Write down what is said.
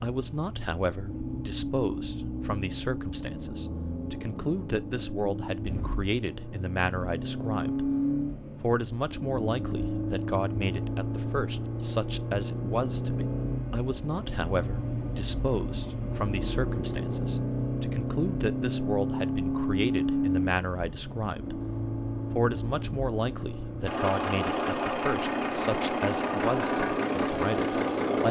I was not, however, disposed, from these circumstances, to conclude that this world had been created in the manner I described, for it is much more likely that God made it at the first such as it was to be. I was not, however, disposed, from these circumstances, to conclude that this world had been created in the manner I described, for it is much more likely that God made it at the first such as it was to be, to write it.